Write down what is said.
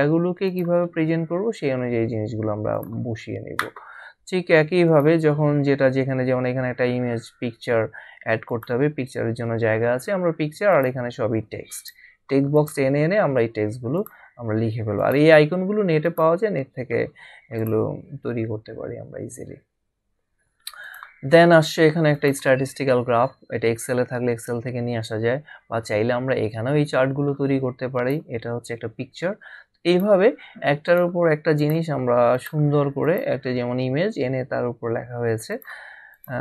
এগুলোকে কিভাবে প্রেজেন্ট করব সেই অনুযায়ী জিনিসগুলো আমরা বসিয়ে নেব। ঠিক একইভাবে যখন যেখানে যেমন এখানে একটা ইমেজ পিকচার অ্যাড করতে হবে, পিকচারের জন্য জায়গা আছে, আমরা পিকচার আর এখানে সবই টেক্সট বক্স এনে আমরা এই টেক্সটগুলো আমরা লিখে ফেলবো। আর এই আইকনগুলো নেটে পাওয়া যায়, নেট থেকে এগুলো তৈরি করতে পারি আমরা ইজিলি। দেন আসছে এখানে একটা স্ট্যাটিস্টিক্যাল গ্রাফ, এটা এক্সেলে থাকলে এক্সেল থেকে নিয়ে আসা যায়, বা চাইলে আমরা এখানেও এই চার্টগুলো তৈরি করতে পারি। এটা হচ্ছে একটা পিকচার। এইভাবে একটার উপর একটা জিনিস আমরা সুন্দর করে একটা যেমন ইমেজ এনে তার উপর লেখা হয়েছে